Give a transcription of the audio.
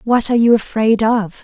What are you afraid of?